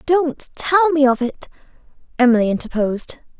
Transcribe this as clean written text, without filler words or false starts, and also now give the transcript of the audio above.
"Don't tell me of it," Emily interposed.